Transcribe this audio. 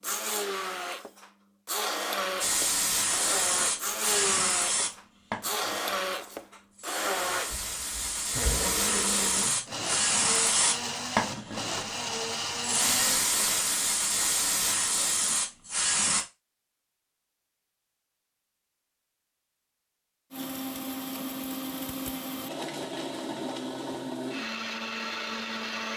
(no speech)